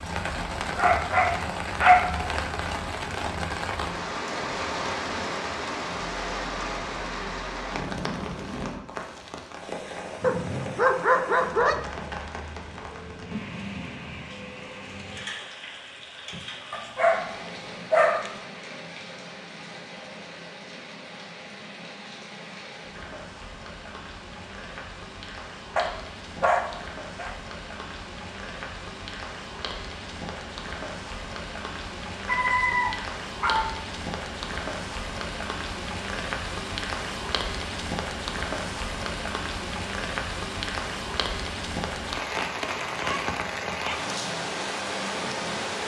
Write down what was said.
(no speech)